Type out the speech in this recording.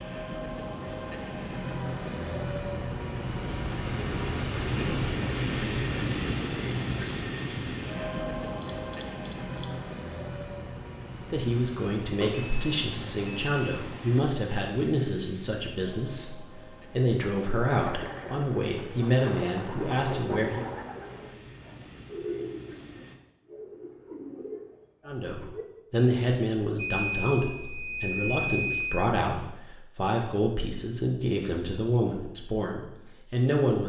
That he was going to make a petition to Singh Chando. He must have had witnesses in such a business, and they drove her out. On the way, he met a man who asked him where he Chando. Then the headman was dumbfounded, and reluctantly brought out 5 gold pieces and gave them to the woman. Born, and no one was